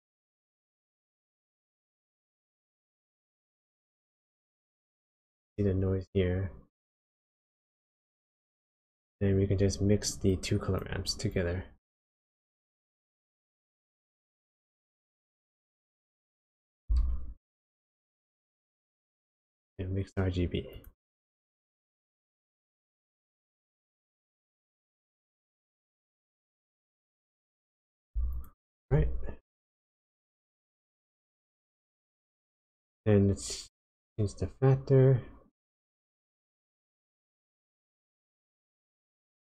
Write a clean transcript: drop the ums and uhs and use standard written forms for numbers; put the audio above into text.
See the noise here. Then we can just mix the two color ramps together. And mix RGB. Right. Then let's change the factor.